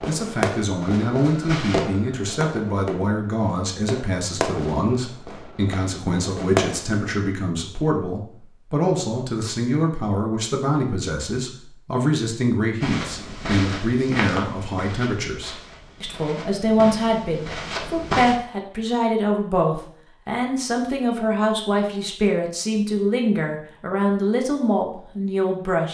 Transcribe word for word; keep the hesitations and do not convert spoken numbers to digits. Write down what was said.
This effect is owing not only to the heat being intercepted by the wire gauze as it passes to the lungs, in consequence of which its temperature becomes supportable, but also to the singular power which the body possesses of resisting great heats and of breathing air of high temperatures. As they once had been, for Beth had presided over both, and something of her housewifely spirit seemed to linger around the little mop and the old brush.